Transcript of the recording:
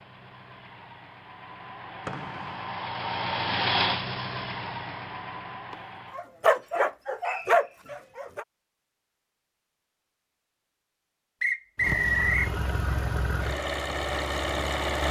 (no speech)